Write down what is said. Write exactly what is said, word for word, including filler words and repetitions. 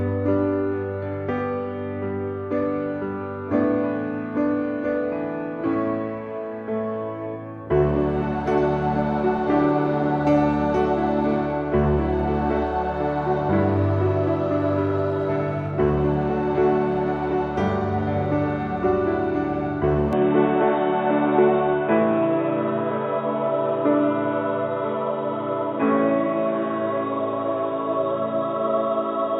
(no speech)